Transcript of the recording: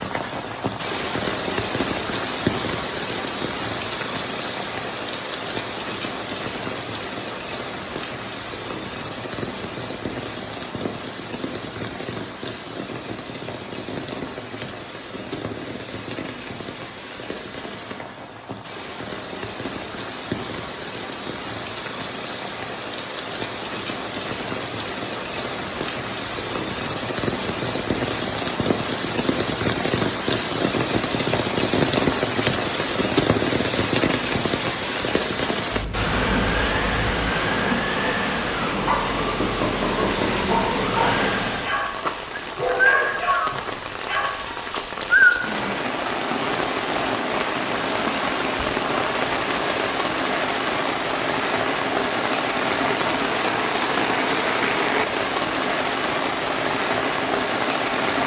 (no speech)